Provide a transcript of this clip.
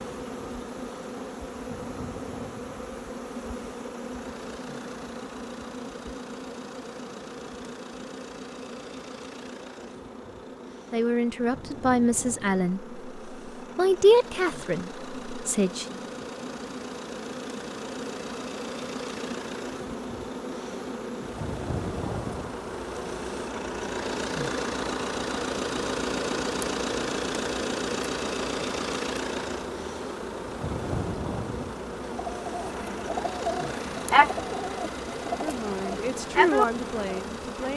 They were interrupted by Mrs. Allen. "My dear Catherine," said she, it's true, I'm to blame.